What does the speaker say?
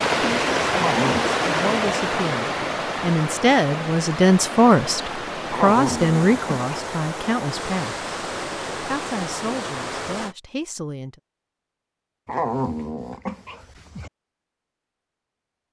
All disappeared, and instead was a dense forest, crossed and recrossed by countless paths. Outside soldiers dashed hastily into